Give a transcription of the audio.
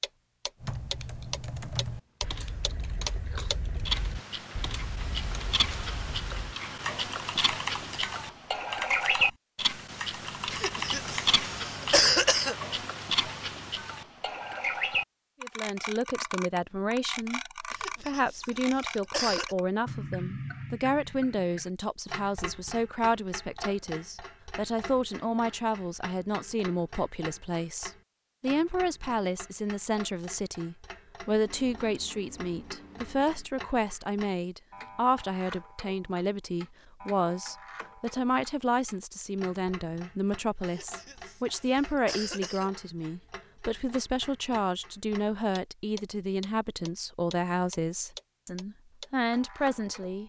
We've learned to look at them with admiration. Perhaps we do not feel quite or enough of them. The garret windows and tops of houses were so crowded with spectators that I thought in all my travels I had not seen a more populous place. The Emperor's Palace is in the centre of the city, where the two great streets meet. The first request I made, after I had obtained my liberty, was that I might have license to see Mildendo, the metropolis, which the Emperor easily granted me, but with the special charge to do no hurt either to the inhabitants or their houses. And presently